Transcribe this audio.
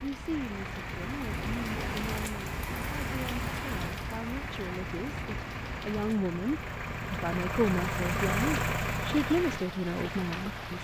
Receiving by nature it is that a young woman, if I may call myself young, should minister to an old man.